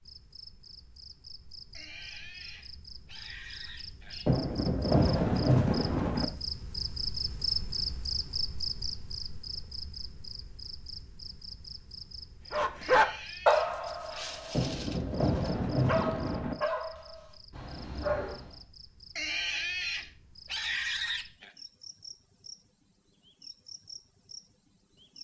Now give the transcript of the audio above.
(no speech)